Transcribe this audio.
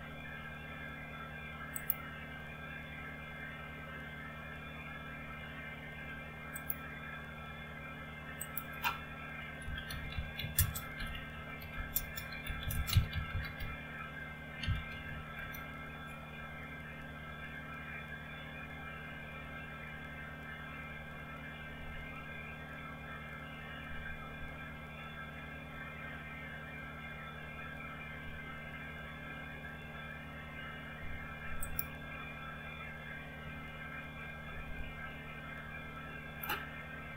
(no speech)